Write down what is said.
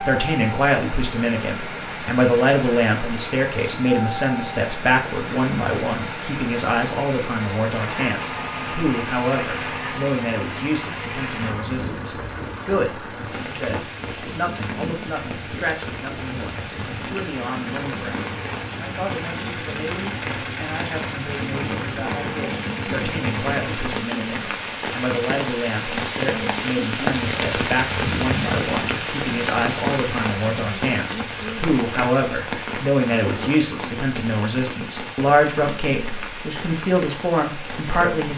D'Artagnan quietly pushed him in again, and by the light of the lamp on the staircase made him ascend the steps backward one by one, keeping his eyes all the time on Mordaunt's hands, who, however, knowing that it was useless, attempted no resistance. "Good," he said. "Nothing, almost nothing. Scratches, nothing more. 2 in the arm and 1 in the breast. I thought it might be for the lady, and I have some vague notions about navigation." D'Artagnan quietly pushed him in again, and by the light of the lamp on the staircase made him ascend the steps backward one by one, keeping his eyes all the time on Mordaunt's hands, who, however, knowing that it was useless, attempted no resistance. A large rough cape, which concealed his form and partly his